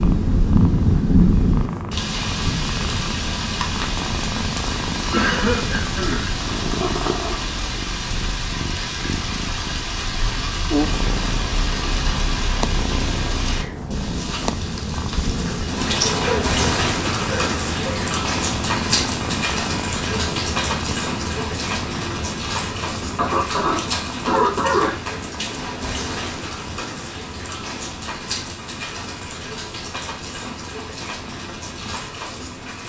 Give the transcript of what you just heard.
(no speech)